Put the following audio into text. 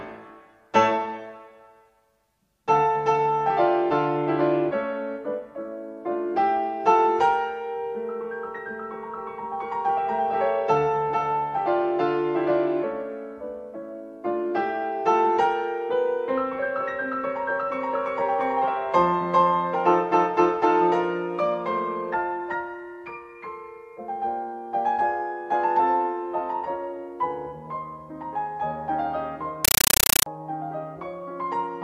(no speech)